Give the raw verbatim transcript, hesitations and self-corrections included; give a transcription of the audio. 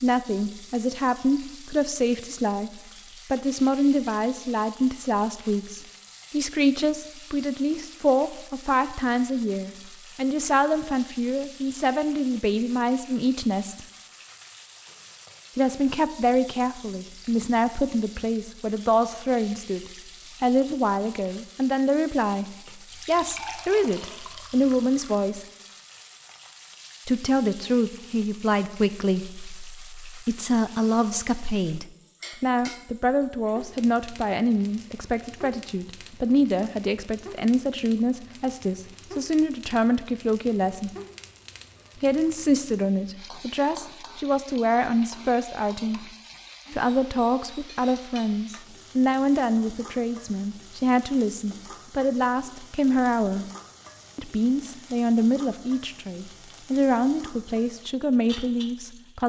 Nothing, as it happened, could have saved his life, but this modern device lightened his last weeks. These creatures breed at least four or five times a year, and you seldom find fewer than seven little baby mice in each nest. It has been kept very carefully, and is now put in the place where the doll's throne stood a little while ago. And then the reply, "Yes, here is it," in a woman's voice. "To tell the truth," he replied quickly, "it's a, a love escapade." Now, the brother dwarfs had not by any means expected gratitude, but neither had they expected any such rudeness as this, so soon they determined to give Loki a lesson. He had insisted on it, the dress she was to wear on his first outing, to other talks with other friends, and now and then with the tradesmen she had to listen. But at last came her hour. Beans lay on the middle of each tray, and around it were placed sugar maple leaves,